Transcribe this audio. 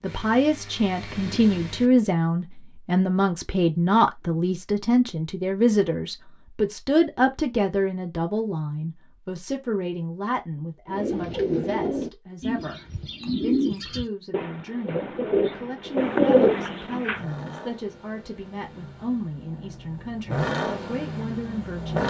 The pious chant continued to resound, and the monks paid not the least attention to their visitors, but stood up together in a double line, vociferating Latin with as much zest as ever, evincing proofs of their journey, a collection of relics and talismans such as are to be met with only in Eastern countries, of great wonder and virtue.